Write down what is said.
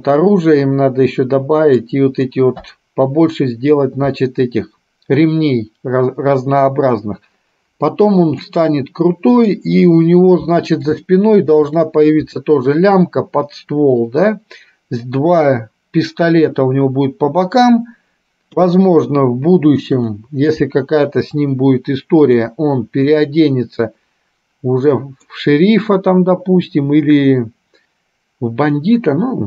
Оружие им надо еще добавить и вот эти вот побольше сделать, значит, этих ремней разнообразных. Потом он станет крутой, и у него, значит, за спиной должна появиться тоже лямка под ствол, да? 2 пистолета у него будет по бокам. Возможно, в будущем, если какая-то с ним будет история, он переоденется уже в шерифа там, допустим, или в бандита, ну,